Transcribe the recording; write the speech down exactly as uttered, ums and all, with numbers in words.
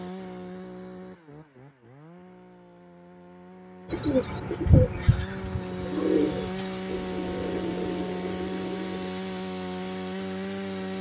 (no speech)